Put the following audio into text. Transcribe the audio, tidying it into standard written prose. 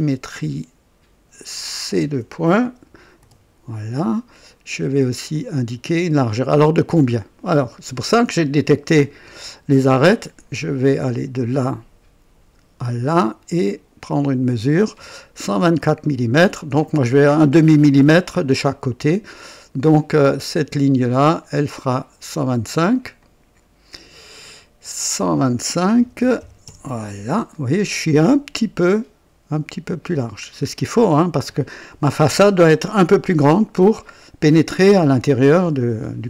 symétrie ces deux points. Voilà. Je vais aussi indiquer une largeur. Alors de combien? Alors c'est pour ça que j'ai détecté les arêtes. Je vais aller de là à là et prendre une mesure, 124 mm. Donc moi je vais à un demi-millimètre de chaque côté. Donc cette ligne-là, elle fera 125. 125. Voilà. Vous voyez, je suis un petit peu plus large. C'est ce qu'il faut, hein, parce que ma façade doit être un peu plus grande pour pénétrer à l'intérieur du